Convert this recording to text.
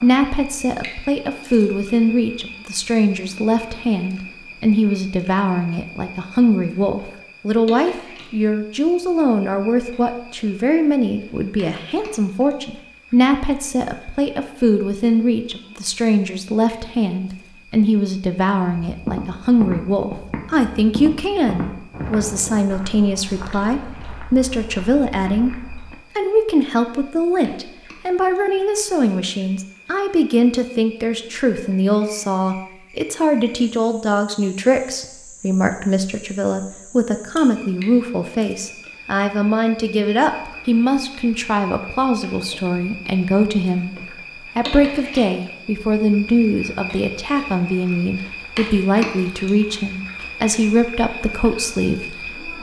Nap had set a plate of food within reach of the stranger's left hand, and he was devouring it like a hungry wolf. "Little wife, your jewels alone are worth what to very many would be a handsome fortune." Nap had set a plate of food within reach of the stranger's left hand, and he was devouring it like a hungry wolf. "I think you can," was the simultaneous reply, Mr. Travilla adding, "and we can help with the lint, and by running the sewing machines, I begin to think there's truth in the old saw. It's hard to teach old dogs new tricks," remarked Mr. Travilla with a comically rueful face. "I've a mind to give it up." He must contrive a plausible story and go to him. At break of day, before the news of the attack on Vignette would be likely to reach him, as he ripped up the coat sleeve